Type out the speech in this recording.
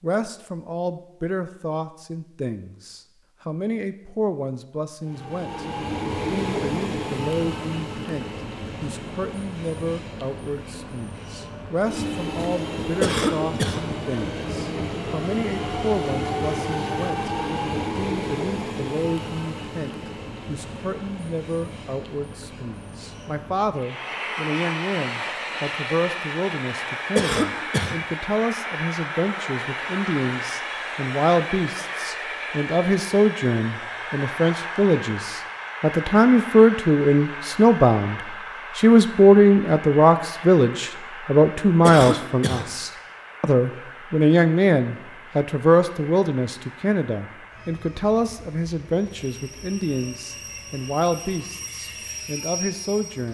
Rest from all bitter thoughts and things. How many a poor one's blessings went, beneath the low green tent, whose curtain never outward swings. Rest from all bitter thoughts and things. How many a poor one's blessings went, beneath the low green tent, whose curtain never outward swings. My father, when a young man, had traversed the wilderness to Canada, and could tell us of his adventures with Indians and wild beasts, and of his sojourn in the French villages. At the time referred to in Snowbound, she was boarding at the Rocks village, about 2 miles from us. Father, when a young man, had traversed the wilderness to Canada, and could tell us of his adventures with Indians and wild beasts, and of his sojourn